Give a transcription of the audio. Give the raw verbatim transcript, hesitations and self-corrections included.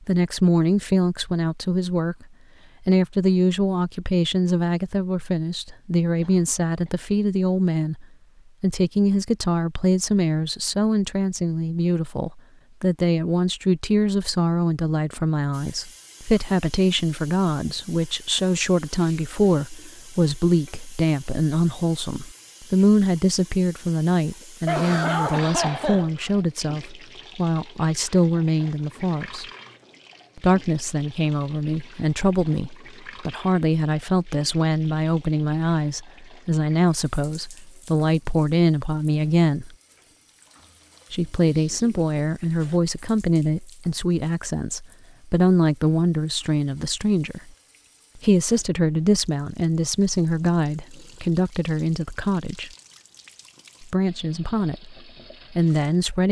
The next morning Felix went out to his work, and after the usual occupations of Agatha were finished, the Arabian sat at the feet of the old man, and taking his guitar played some airs so entrancingly beautiful that they at once drew tears of sorrow and delight from my eyes. Fit habitation for gods, which so short a time before was bleak, damp, and unwholesome. The moon had disappeared from the night, and again with a lessened form showed itself, while I still remained in the forest. Darkness then came over me, and troubled me, but hardly had I felt this when, by opening my eyes, as I now suppose, the light poured in upon me again. She played a simple air, and her voice accompanied it in sweet accents, but unlike the wondrous strain of the stranger. He assisted her to dismount, and dismissing her guide, conducted her into the cottage. Branches upon it, and then, spreading